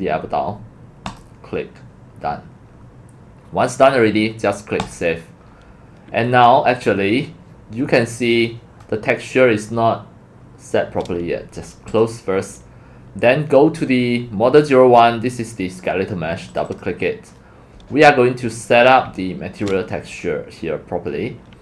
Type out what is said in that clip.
the avatar, click done. Once done already, just click save. And now actually you can see the texture is not set properly yet. Just close first, then go to the model 01. This is the skeletal mesh, double click it. We are going to set up the material texture here properly.